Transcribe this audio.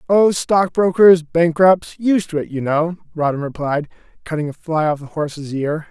"Oh, stockbrokers, bankrupts, used to it, you know," Rodden replied, cutting a fly off the horse's ear.